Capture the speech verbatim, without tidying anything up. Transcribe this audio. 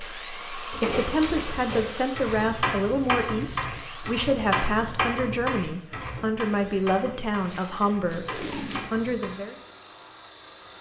If the Tempest had but sent the raft a little more east, we should have passed under Germany, under my beloved town of Hamburg, under the very